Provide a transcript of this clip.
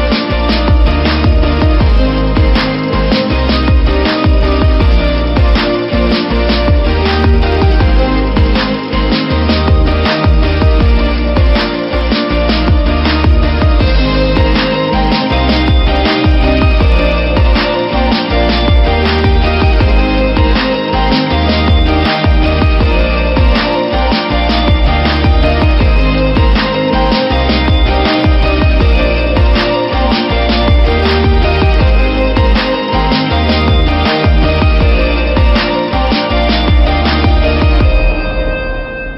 (no speech)